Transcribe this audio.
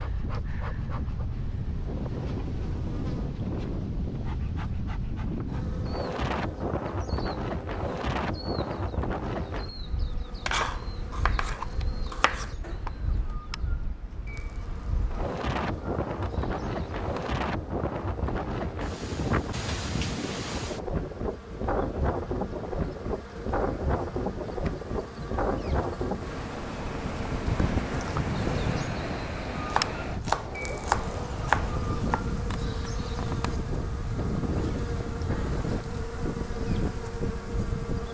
(no speech)